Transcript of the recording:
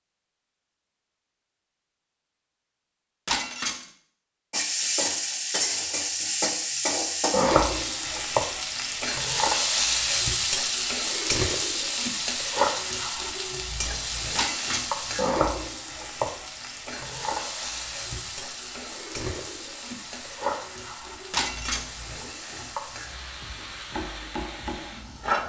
(no speech)